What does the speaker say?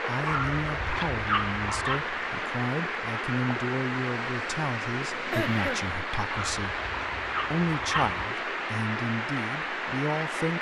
I am in your power, my master, he cried. I can endure your brutalities, but not your hypocrisy. Only child, and indeed, we all think